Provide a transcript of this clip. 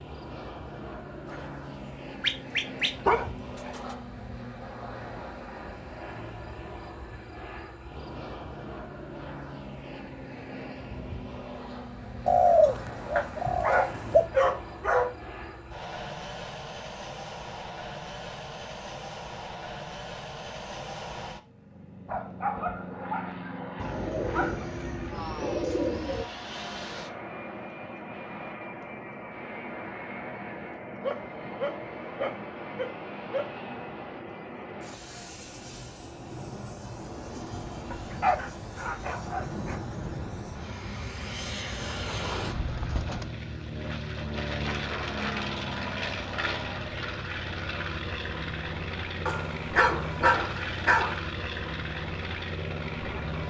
(no speech)